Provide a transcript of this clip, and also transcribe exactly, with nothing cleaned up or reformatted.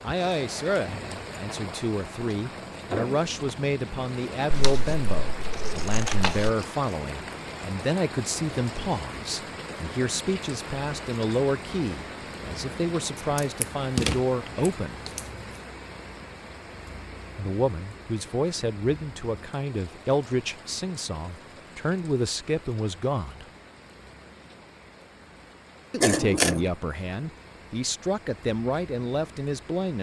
"Aye, aye, sir," answered two or three, and a rush was made upon the Admiral Benbow, the lantern-bearer following, and then I could see them pause, and hear speeches passed in a lower key, as if they were surprised to find the door open. The woman, whose voice had risen to a kind of eldritch sing-song, turned with a skip and was gone. Taking the upper hand, he struck at them right and left in his blindness.